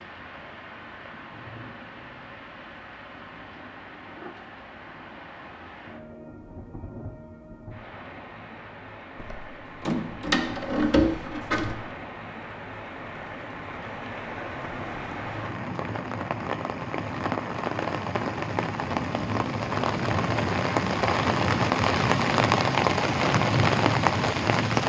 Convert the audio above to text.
(no speech)